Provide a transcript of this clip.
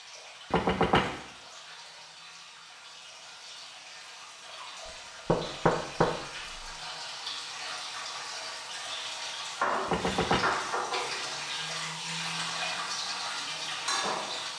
(no speech)